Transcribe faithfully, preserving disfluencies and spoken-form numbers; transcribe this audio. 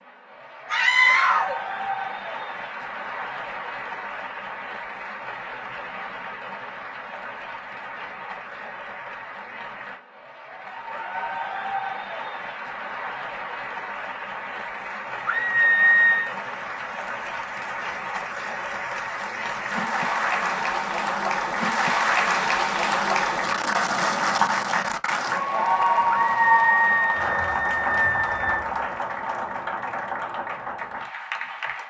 (no speech)